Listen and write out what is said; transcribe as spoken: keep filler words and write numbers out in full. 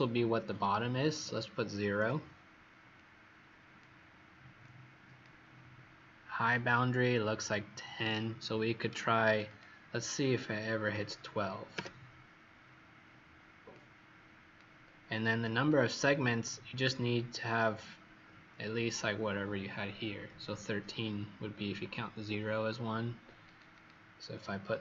will be what the bottom is. So let's put zero. High boundary looks like ten, so we could try, let's see if it ever hits twelve. And then the number of segments, you just need to have at least like whatever you had here. So thirteen would be if you count the zero as one. So if I put